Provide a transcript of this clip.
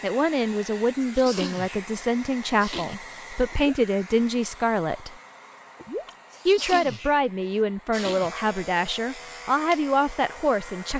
At one end was a wooden building like a dissenting chapel, but painted a dingy scarlet. "You try to bribe me, you infernal little haberdasher! I'll have you off that horse and chuck